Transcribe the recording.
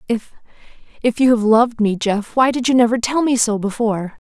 If you have loved me, Jeff, why did you never tell me so before?